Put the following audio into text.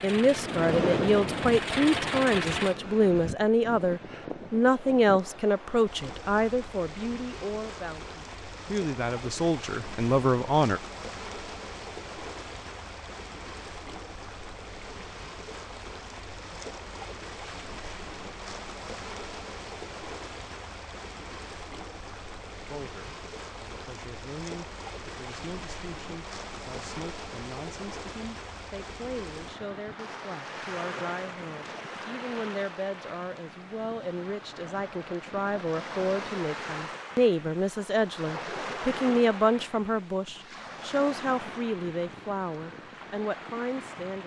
In this garden it yields quite 3 times as much bloom as any other. Nothing else can approach it, either for beauty or bounty. Clearly that of the soldier and lover of honor. Vulgar. The pleasure of learning, if there is no distinction, without smoke and nonsense to him. They plainly show their dislike to our dry head, even when their beds are as well enriched as I can contrive or afford to make them. Neighbor Mrs. Edgeler, picking me a bunch from her bush, shows how freely they flower, and what fine standard